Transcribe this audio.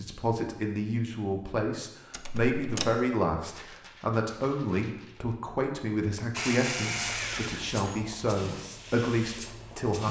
deposit in the usual place, may be the very last, and that only to acquaint me with his acquiescence that it shall be so, at least till 1/2.